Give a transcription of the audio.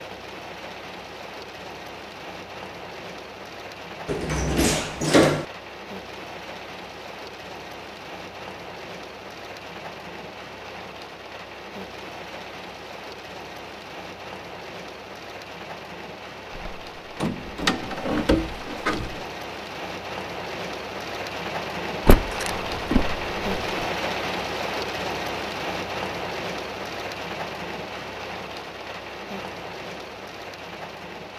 (no speech)